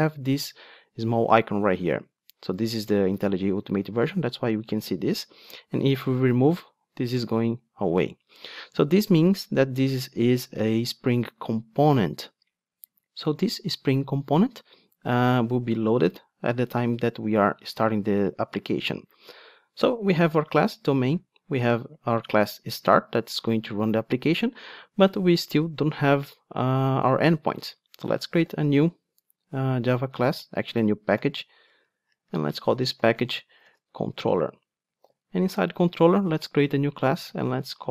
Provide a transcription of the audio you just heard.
have this small icon right here. So this is the IntelliJ Ultimate version, that's why we can see this. And if we remove, this is going away. So this means that this is a Spring component. So this Spring component will be loaded at the time that we are starting the application. So we have our class domain, we have our class start that's going to run the application, but we still don't have our endpoints. So let's create a new Java class, actually a new package, and let's call this package controller. And inside controller, let's create a new class and let's call